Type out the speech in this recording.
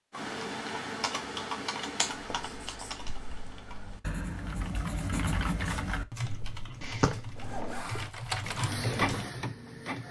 (no speech)